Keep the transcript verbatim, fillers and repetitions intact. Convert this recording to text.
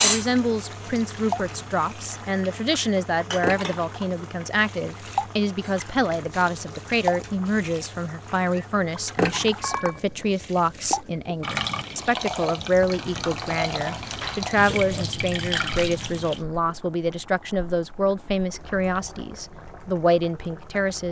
It resembles Prince Rupert's drops, and the tradition is that wherever the volcano becomes active, it is because Pele, the goddess of the crater, emerges from her fiery furnace and shakes her vitreous locks in anger. A spectacle of rarely equaled grandeur. To travelers and strangers, the greatest resultant loss will be the destruction of those world-famous curiosities, the white and pink terraces,